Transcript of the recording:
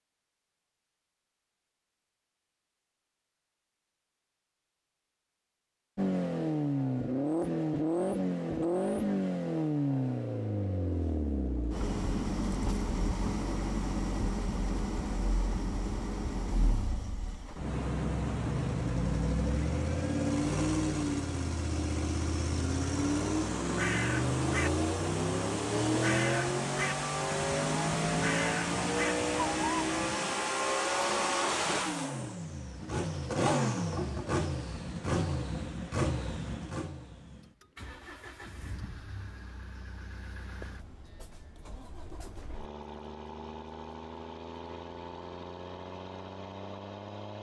(no speech)